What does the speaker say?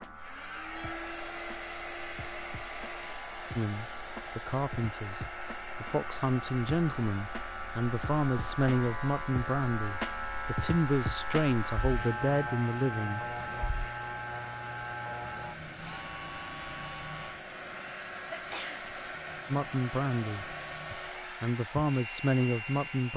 The carpenters, the fox-hunting gentlemen, and the farmers smelling of mutton brandy, the timbers strain to hold the dead and the living. Mutton brandy, and the farmers smelling of mutton